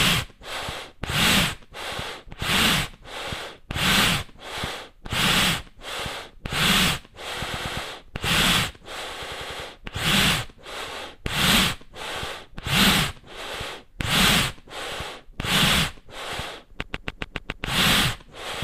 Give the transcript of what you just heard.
(no speech)